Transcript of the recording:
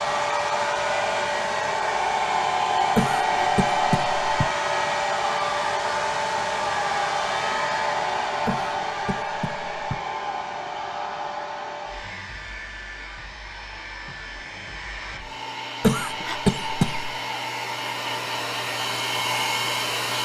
(no speech)